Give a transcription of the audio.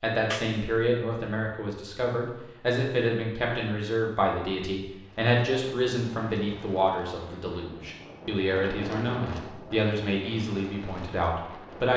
At that same period North America was discovered, as if it had been kept in reserve by the deity, and had just risen from beneath the waters of the deluge. Peculiarities are known. The others may easily be pointed out, but I